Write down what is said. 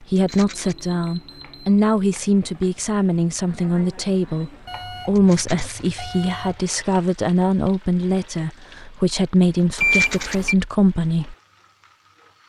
He had not sat down, and now he seemed to be examining something on the table, almost as if he had discovered an unopened letter which had made him forget the present company.